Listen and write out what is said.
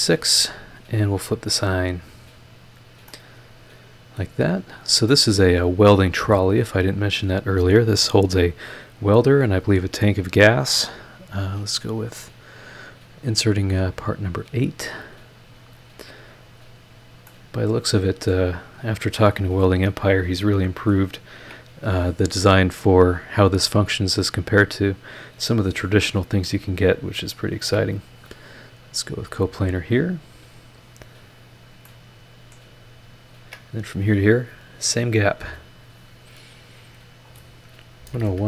6, and we'll flip the sign like that. So this is a welding trolley, if I didn't mention that earlier. This holds a welder and I believe a tank of gas. Let's go with inserting part number 8. By the looks of it, after talking to Welding Empire, he's really improved the design for how this functions as compared to some of the traditional things you can get, which is pretty exciting. Let's go with coplanar here. And then from here to here, same gap. 101.